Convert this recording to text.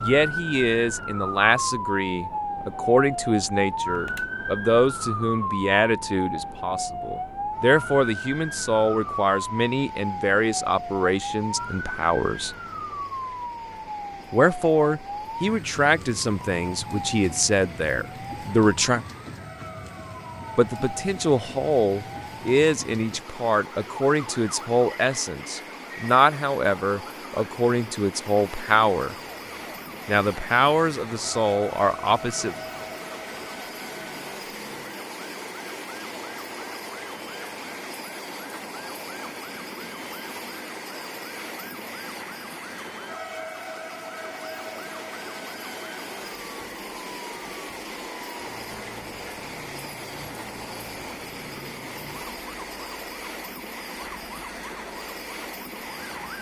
Yet he is, in the last degree, according to his nature, of those to whom beatitude is possible. Therefore, the human soul requires many and various operations and powers. Wherefore, he retracted some things which he had said there. But the potential whole is in each part according to its whole essence, not, however, according to its whole power. Now the powers of the soul are opposite.